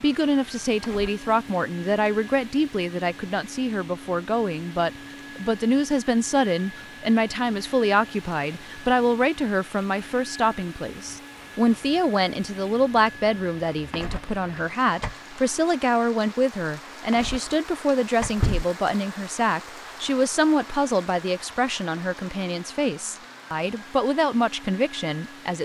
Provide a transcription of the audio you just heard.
Be good enough to say to Lady Throckmorton that I regret deeply that I could not see her before going, but the news has been sudden, and my time is fully occupied, but I will write to her from my first stopping place." When Thea went into the little black bedroom that evening to put on her hat, Priscilla Gower went with her, and as she stood before the dressing table buttoning her sack, she was somewhat puzzled by the expression on her companion's face, but without much conviction, as it